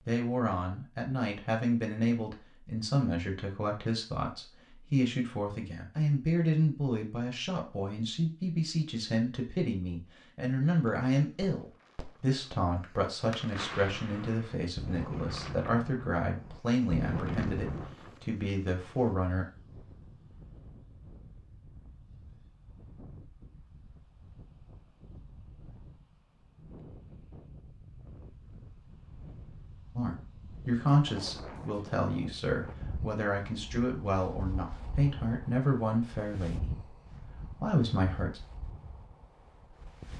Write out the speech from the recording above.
Day wore on. At night, having been enabled in some measure to collect his thoughts, he issued forth again. I am bearded and bullied by a shop boy, and she beseeches him to pity me, and remember I am ill. This taunt brought such an expression into the face of Nicholas that Arthur Gride plainly apprehended it to be the forerunner alarm. Your conscience will tell you, sir, whether I construe it well or not. Faint heart never won fair lady. Why was my heart